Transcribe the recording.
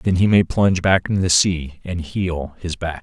Then he may plunge back into the sea and heal his back.